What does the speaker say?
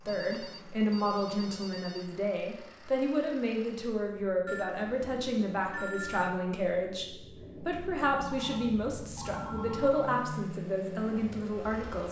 III, and a model gentleman of his day, that he would have made the tour of Europe without ever touching the back of his traveling carriage. But perhaps we should be most struck with the total absence of those elegant little articles